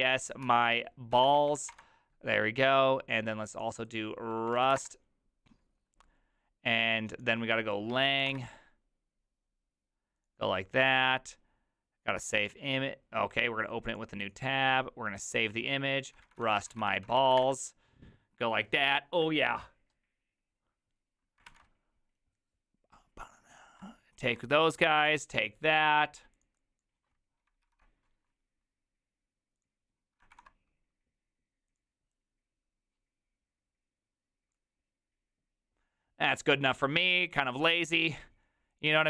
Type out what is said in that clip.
Yes, my balls. There we go. And then let's also do Rust. And then we got to go Lang. Go like that. Got to save image. Okay, we're going to open it with a new tab. We're going to save the image. Rust my balls. Go like that. Oh, yeah. Take those guys. Take that. That's good enough for me. Kind of lazy. You know what I mean?